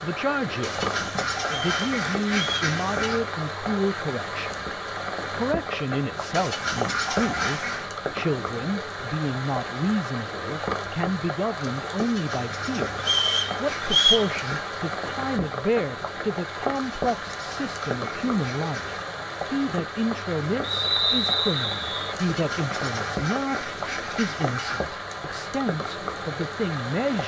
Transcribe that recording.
The charge here. The gear needs immoderate and cool correction. Correction in itself is not cruel. Children, being not reasonable, can be governed only by fear. What proportion does climate bear to the complex system of human life? He that intromits is criminal. He that intromits not is innocent. Extent of the thing measured